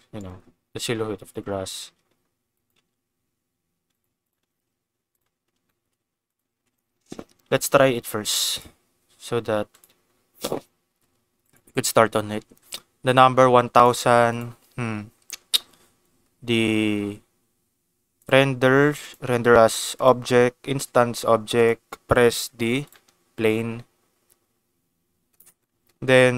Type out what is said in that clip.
you know, the silhouette of the grass. Let's try it first so that we could start on it. The number 1000, the render as object, instance object, press the plane. Then